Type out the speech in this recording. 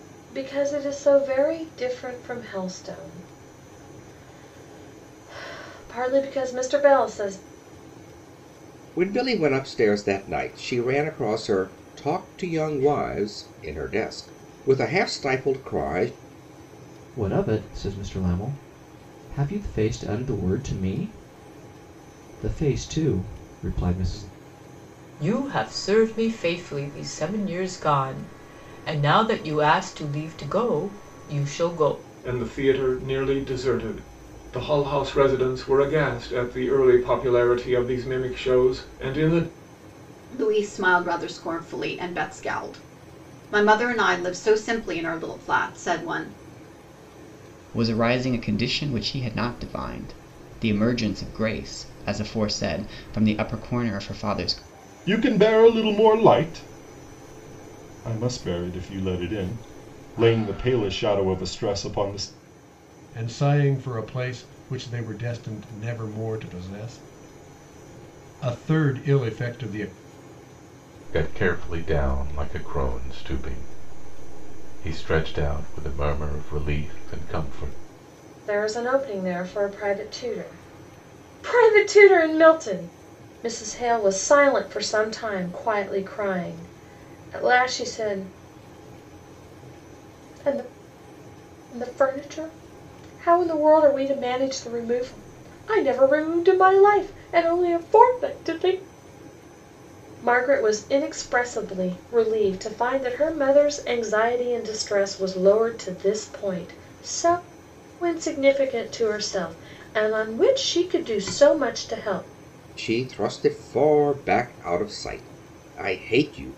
because it is so very different from Hellstone. Partly because Mr. Bell says... When Billy went upstairs that night, she ran across her Talk to Young Wives in her desk. With a half-stifled cry... What of it? Says Mr. Lammle. Have you the face to utter the word to me? The face, too, replied Mrs. You have served me faithfully these 7 years gone, and now that you ask to leave to go, you shall go. And the theatre nearly deserted. The Hull House residents were aghast at the early popularity of these mimic shows, and in the... Louise smiled rather scornfully, and Beth scowled. My mother and I lived so simply in our little flat, said one. Was arising a condition which he had not divined, the emergence of Grace, as aforesaid, from the upper corner of her father's... You can bear a little more light? I must bear it if you let it in, laying the palest shadow of a stress upon the... And sighing for a place which they were destined never more to possess. A third ill effect of the... Got carefully down like a crone stooping. He stretched out with a murmur of relief and comfort. There is an opening there for a private tutor. Private tutor in Milton! Mrs. Hale was silent for some time, quietly crying. At last she said, And the furniture? How in the world are we to manage the removal? I never removed in my life, and only a fortnight to think. Margaret was inexpressibly relieved to find that her mother's anxiety and distress was lowered to this point, so insignificant to herself, and on which she could do so much to help. She thrust it far back out of sight. I hate you,